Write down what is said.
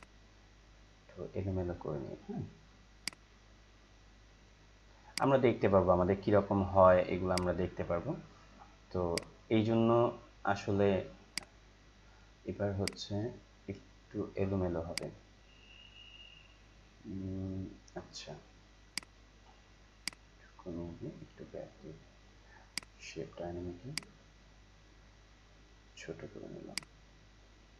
তো এলোমেলো করে নিই। আমরা দেখতে পারবো আমাদের কীরকম হয়, এগুলো আমরা দেখতে পারবো। তো এই জন্য আসলে এবার হচ্ছে একটু এলোমেলো হবে। আচ্ছা, একটু ব্যাক দিই, শেপটা ছোট করে নিলাম।